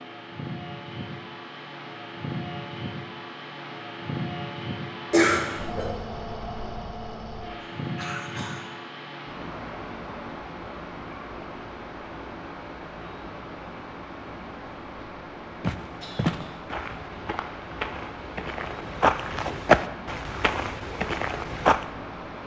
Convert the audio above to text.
(no speech)